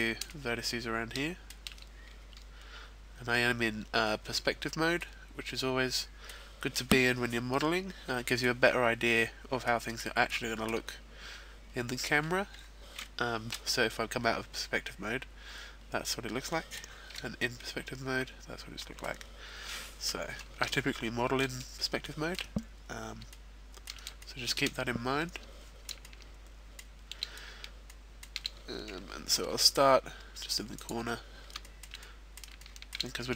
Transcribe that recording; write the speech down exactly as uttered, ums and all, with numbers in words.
vertices around here. And I am in uh, perspective mode, which is always good to be in when you're modelling. Uh, it gives you a better idea of how things are actually going to look in the camera. Um, so if I come out of perspective mode, that's what it looks like, and in perspective mode, that's what it's looked like. So I typically model in perspective mode, um, so just keep that in mind. Um, and so I'll start just in the corner, because we're